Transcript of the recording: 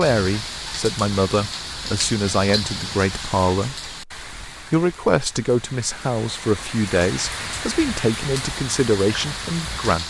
"Query," said my mother, as soon as I entered the great parlour. "Your request to go to Miss Howe's for a few days has been taken into consideration and granted.